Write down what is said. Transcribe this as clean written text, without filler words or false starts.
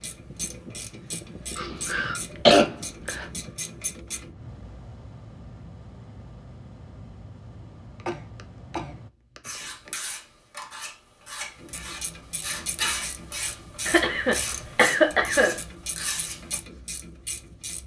(no speech)